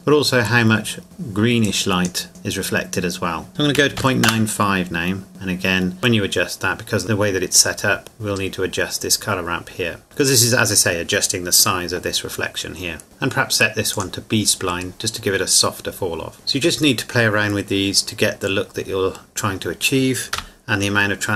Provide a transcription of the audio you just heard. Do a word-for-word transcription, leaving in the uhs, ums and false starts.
but also how much greenish light is reflected as well. I'm going to go to zero point nine five now, and again, when you adjust that, because of the way that it's set up, we'll need to adjust this colour ramp here, because this is, as I say, adjusting the size of this reflection here, and perhaps set this one to B-spline just to give it a softer fall off. So you just need to play around with these to get the look that you're trying to achieve and the amount of